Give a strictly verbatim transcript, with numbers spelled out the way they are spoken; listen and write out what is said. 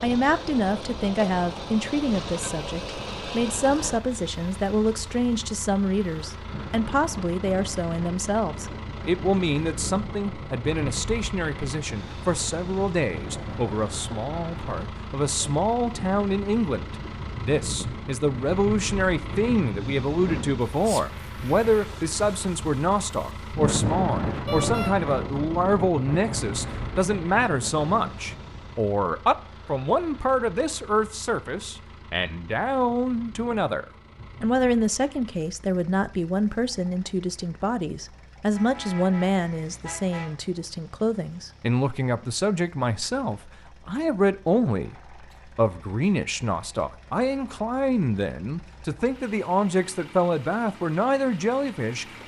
I am apt enough to think I have, in treating of this subject, made some suppositions that will look strange to some readers, and possibly they are so in themselves. It will mean that something had been in a stationary position for several days over a small part of a small town in England. This is the revolutionary thing that we have alluded to before. Whether the substance were nostoc, or spawn, or some kind of a larval nexus doesn't matter so much. Or up from one part of this Earth's surface and down to another. And whether in the second case there would not be one person in two distinct bodies, as much as one man is the same in two distinct clothings. In looking up the subject myself, I have read only of greenish nostoc. I incline, then, to think that the objects that fell at Bath were neither jellyfish